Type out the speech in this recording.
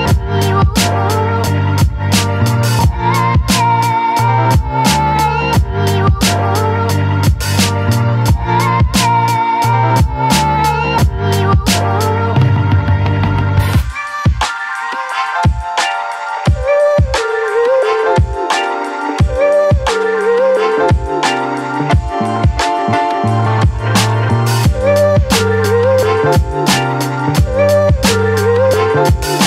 (no speech)